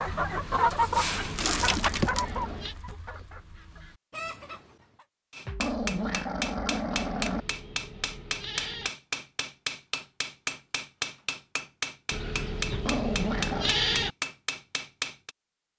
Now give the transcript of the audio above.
(no speech)